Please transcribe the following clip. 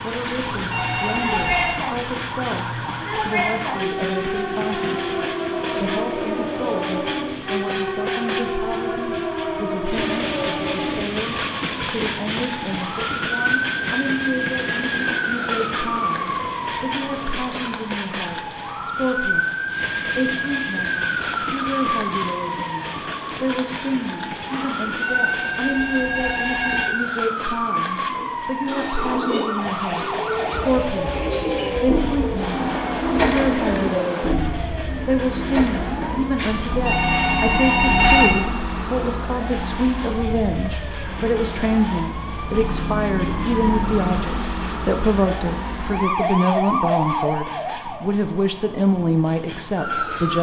What a richly blended, perfect start to the luxury of a free conscience, the health of the soul, and what the sufferings of poverty, disappointment, despair, to the only and the perfect one? I mean, he is at ease in a great calm. If you have passions in your heart, Scorpio, a sweet measure, you will have your revenge. They will sting you, even unto death. I mean, he is at ease in a great calm. But you have passions in your heart, Scorpio, a sweet measure, you will have your revenge. They will sting you, even unto death. I tasted, too, what was called the sweet of revenge, but it was transient. It expired even with the object that provoked it. Forget the benevolent Valancourt would have wished that Emily might accept the